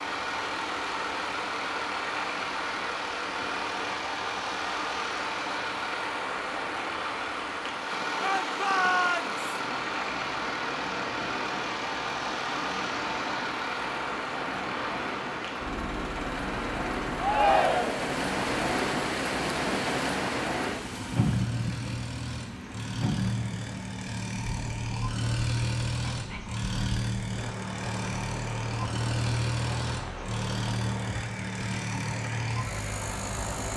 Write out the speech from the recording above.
(no speech)